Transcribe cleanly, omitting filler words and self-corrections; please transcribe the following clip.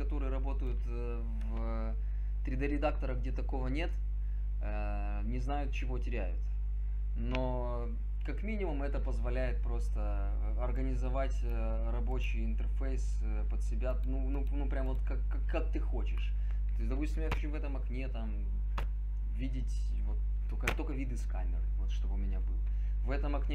которые работают в 3D-редакторах, где такого нет, не знают, чего теряют. Но как минимум это позволяет просто организовать рабочий интерфейс под себя, ну прям вот как ты хочешь. То есть, допустим, я хочу в этом окне там видеть вот только вид из камеры, вот чтобы у меня был. В этом окне